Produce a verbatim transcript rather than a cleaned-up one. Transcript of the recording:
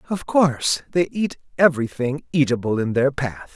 Of course, they eat everything eatable in their path.